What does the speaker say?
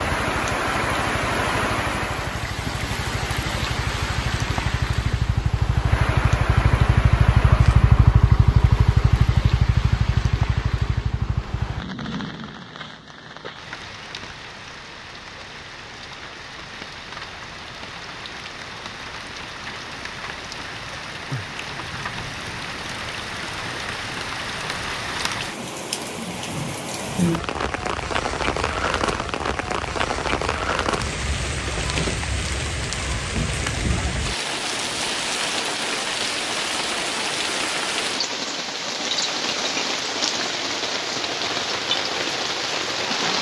(no speech)